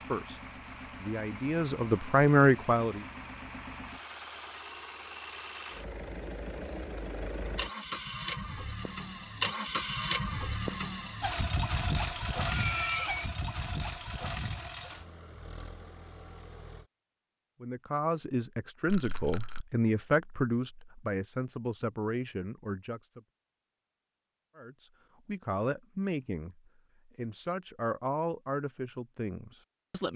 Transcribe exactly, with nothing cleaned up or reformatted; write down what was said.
First, the ideas of the primary quality. When the cause is extrinsical and the effect produced by a sensible separation or juxtaposition of parts, we call it making. And such are all artificial things.